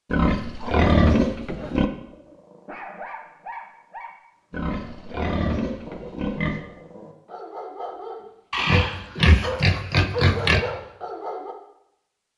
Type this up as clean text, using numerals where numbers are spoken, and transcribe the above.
(no speech)